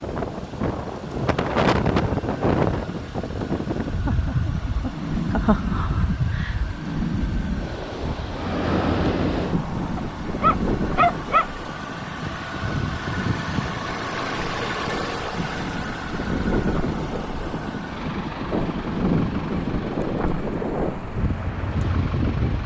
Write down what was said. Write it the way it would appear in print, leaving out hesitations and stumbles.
(no speech)